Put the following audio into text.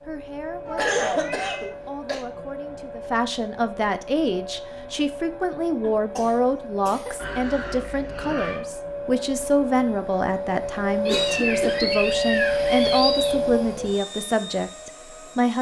Her hair was long, although according to the fashion of that age, she frequently wore borrowed locks and of different colors, which is so venerable at that time with tears of devotion and all the sublimity of the subject. My